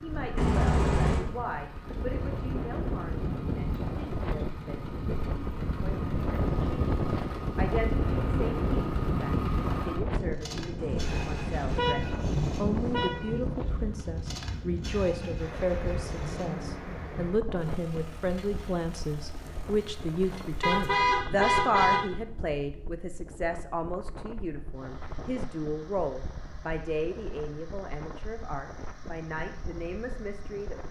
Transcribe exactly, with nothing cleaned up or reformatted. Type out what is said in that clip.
He might do well no matter why, but it would do no harm to mention his identity and safety, in fact, did it service in the days of Marcel's rescue. Only the beautiful princess rejoiced over Ferko's success and looked on him with friendly glances, which the youth returned. Thus far he had played, with a success almost too uniform, his dual role. By day, the amiable amateur of art, by night, the nameless mystery that